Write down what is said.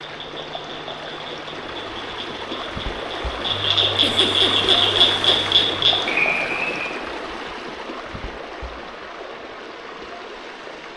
(no speech)